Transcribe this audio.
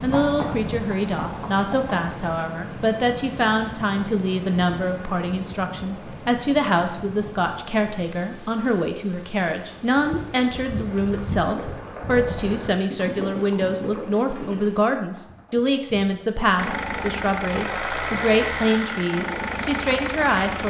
and the little creature hurried off, not so fast, however, but that she found time to leave a number of parting instructions as to the house with the Scotch caretaker on her way to her carriage. None entered the room itself, for its 2 semicircular windows looked north over the gardens. Julie examined the paths, the shrubberies, the great plane trees. She straightened her eyes toward